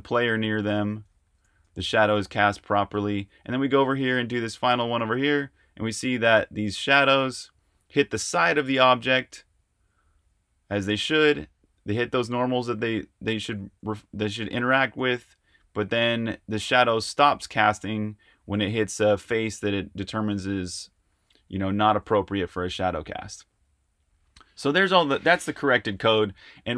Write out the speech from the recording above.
player near them. The shadow is cast properly. And then we go over here and do this final one over here. And we see that these shadows hit the side of the object as they should. They hit those normals that they should interact with. But then the shadow stops casting when it hits a face that it determines is, you know, not appropriate for a shadow cast. So there's all that's the corrected code. And